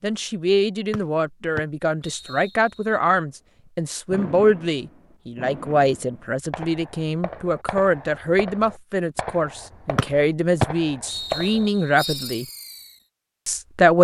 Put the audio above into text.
Then she waded in the water and began to strike out with her arms and swim boldly. He likewise, and presently they came to a current that hurried them off in its course and carried them as weeds, streaming rapidly. That was